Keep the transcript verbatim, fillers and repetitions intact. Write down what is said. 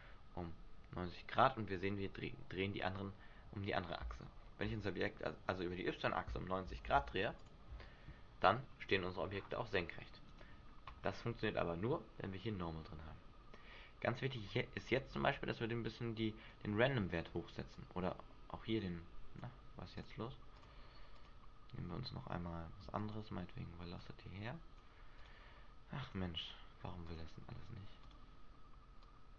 um neunzig Grad und wir sehen, wir drehen die anderen um die andere Achse. Wenn ich unser Objekt also über die y-Achse um neunzig Grad drehe, dann stehen unsere Objekte auch senkrecht. Das funktioniert aber nur, wenn wir hier Normal drin haben. Ganz wichtig ist jetzt zum Beispiel, dass wir ein bisschen die, den Random-Wert hochsetzen. Oder auch hier den, na, was ist jetzt los? Nehmen wir uns noch einmal was anderes, meinetwegen Velocity her. Ach Mensch, warum will das denn alles nicht?